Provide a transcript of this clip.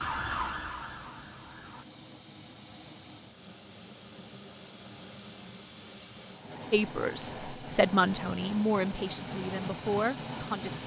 "Papers," said Montoni, more impatiently than before, condescending.